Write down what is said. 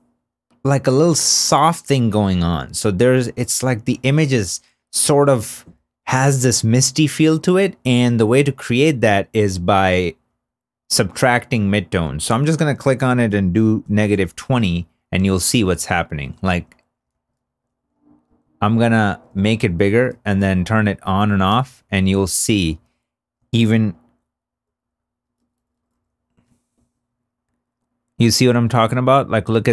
like a little soft thing going on. So it's like the image is sort of has this misty feel to it. And the way to create that is by subtracting midtone. So I'm just going to click on it and do -20 and you'll see what's happening. Like I'm going to make it bigger and then turn it on and off and you'll see even, you see what I'm talking about? Like look at